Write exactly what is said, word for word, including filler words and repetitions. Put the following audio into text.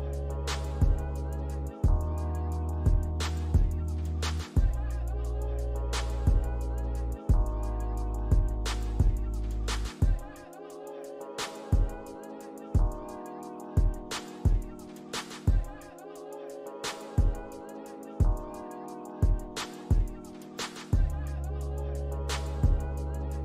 (no speech)